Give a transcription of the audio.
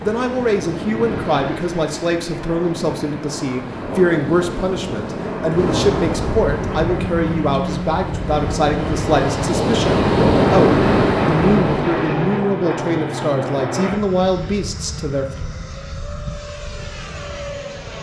Then I will raise a hue and cry because my slaves have thrown themselves into the sea, fearing worse punishment. And when the ship makes port, I will carry you out as baggage without exciting the slightest suspicion. Oh, the moon with your innumerable train of stars lights even the wild beasts to their